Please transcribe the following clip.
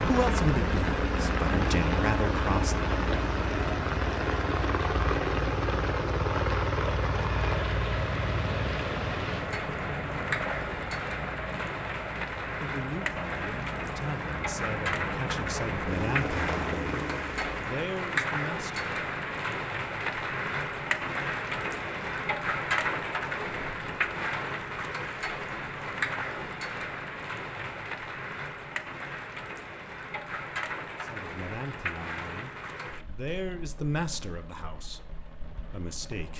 Who else would it be?" sputtered Jenny rather crossly. We knew Father at the time, he said, catching sight of Ned Agnew. "There is the master." "There is the master of the house." A mistake.